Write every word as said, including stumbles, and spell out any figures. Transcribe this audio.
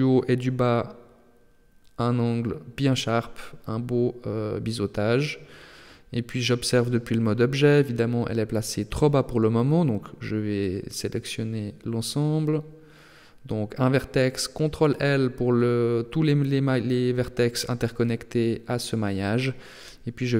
du haut et du bas un angle bien sharp, un beau euh, biseautage. Et puis j'observe depuis le mode objet, évidemment elle est placée trop bas pour le moment, donc je vais sélectionner l'ensemble. Donc un vertex, contrôle L pour le, tous les, les, les vertex interconnectés à ce maillage. Et puis je